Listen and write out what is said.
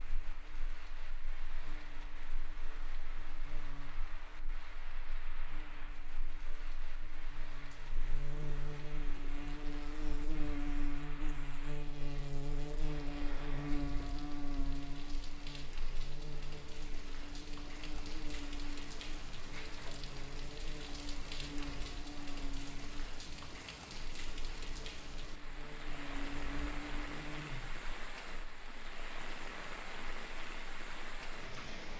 (no speech)